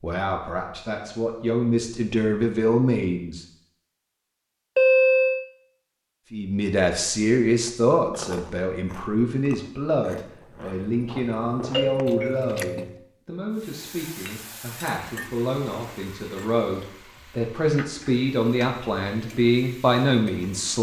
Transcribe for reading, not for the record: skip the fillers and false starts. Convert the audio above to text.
Well, perhaps that's what young Mr. d'Urberville means. He mid have serious thoughts about improving his blood by linking on to the old line. The moment of speaking, a hat had blown off into the road, their present speed on the upland being by no means slow.